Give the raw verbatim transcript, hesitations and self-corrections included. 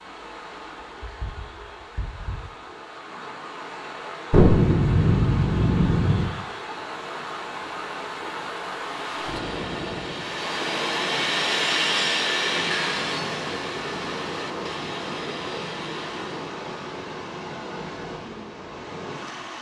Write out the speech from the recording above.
(no speech)